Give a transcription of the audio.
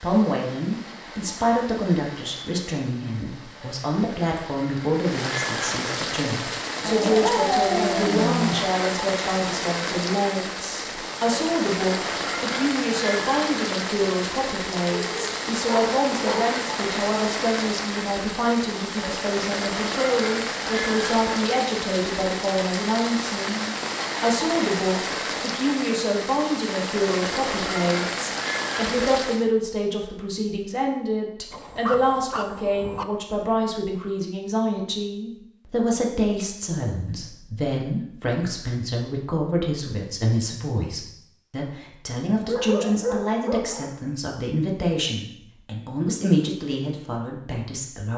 Tom Whalen, in spite of the conductors restraining him, was on the platform before the wheels had ceased to turn. So George got a lovely armchair and stretched out his long legs. I saw the book, a curious old binding and filled with copper plates. He saw at once that Ransford, however strenuously he might be fighting to keep his face under control, was most darkly agitated by the coroner's announcement. I saw the book, a curious old binding and filled with copper plates. And with that the middle stage of the proceedings ended, and the last one came, watched by Bryce with increasing anxiety. There was a dazed silence. Then Frank Spencer recovered his wits and his voice, telling of the children's delighted acceptance of the invitation, and almost immediately had followed Patty's